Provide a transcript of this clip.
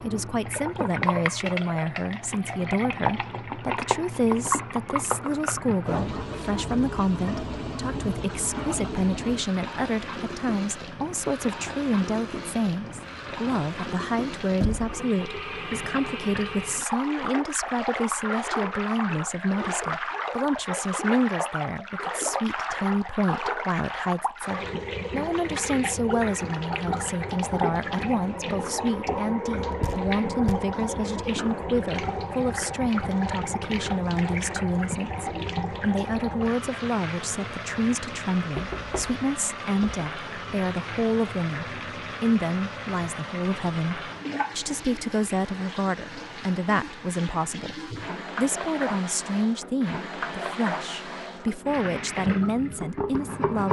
It is quite simple that Marius should admire her, since he adored her. But the truth is that this little schoolgirl, fresh from the convent, talked with exquisite penetration and uttered, at times, all sorts of true and delicate sayings. Love, at the height where it is absolute, is complicated with some indescribably celestial blindness of modesty. Voluptuousness mingles there with its sweet, tiny point while it hides itself. No one understands so well as a woman how to say things that are, at once, both sweet and deep. The wanton and vigorous vegetation quivered, full of strength and intoxication around these two innocents, and they uttered words of love which set the trees to trembling. Sweetness and death, they are the whole of woman. In them lies the whole of heaven. I wished to speak to Cosette of her garter, and that was impossible. This bordered on a strange theme, the flesh, before which that immense and innocent love